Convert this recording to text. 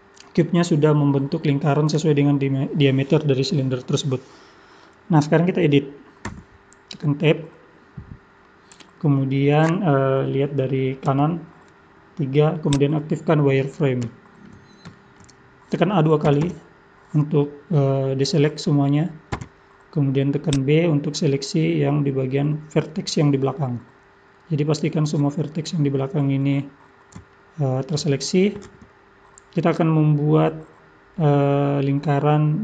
cube-nya sudah membentuk lingkaran sesuai dengan diameter dari silinder tersebut. Nah, sekarang kita edit. Tekan tab. Kemudian lihat dari kanan 3, kemudian aktifkan wireframe. Tekan A 2 kali untuk deselect semuanya. Kemudian tekan B untuk seleksi yang di bagian vertex yang di belakang. Jadi pastikan semua vertex yang di belakang ini terseleksi. Kita akan membuat lingkaran